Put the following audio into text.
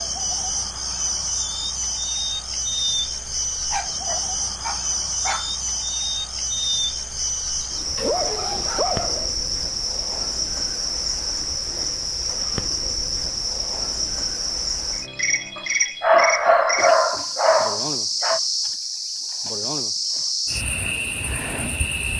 (no speech)